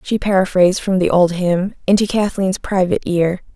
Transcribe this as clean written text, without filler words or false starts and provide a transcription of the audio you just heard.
she paraphrased from the old hymn into Kathleen's private ear.